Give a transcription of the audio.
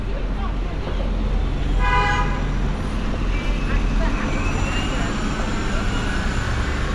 (no speech)